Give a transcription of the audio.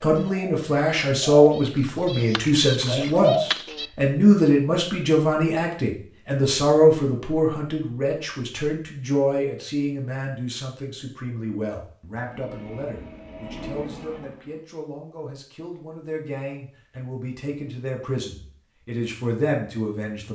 Suddenly in a flash I saw what was before me in two senses at once, and knew that it must be Giovanni acting, and the sorrow for the poor hunted wretch was turned to joy at seeing a man do something supremely well, wrapped up in a letter, which tells them that Pietro Longo has killed one of their gang and will be taken to their prison. It is for them to avenge the